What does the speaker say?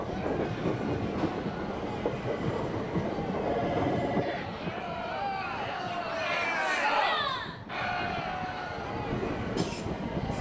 (no speech)